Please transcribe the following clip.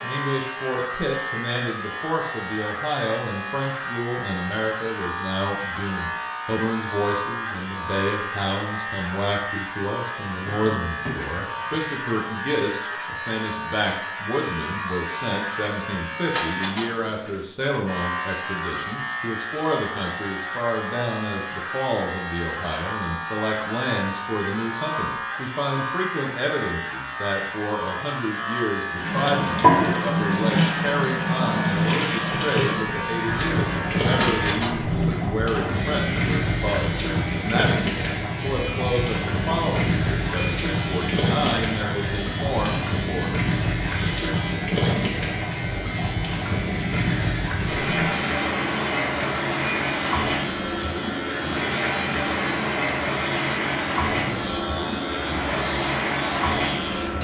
English Fort Pitt commanded the force of the Ohio, and French rule in America was now doomed. Children's voices and the bay of hounds come wafted to us from the northern shore. Christopher Gist, the famous backwoodsman, was sent, 1750, the year after Sallemont's expedition, to explore the country as far down as the falls of the Ohio and select lands for the new company. We find frequent evidences that for 100 years the tribesmen of the upper lake carried on an illicit trade with the hated English. Whenever the youth's wary friend was caused to be married before the close of the following year, 1749, there was informed